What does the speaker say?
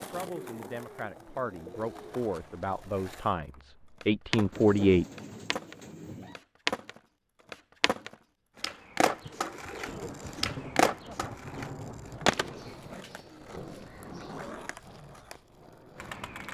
Troubles in the Democratic Party broke forth about those times, 1848.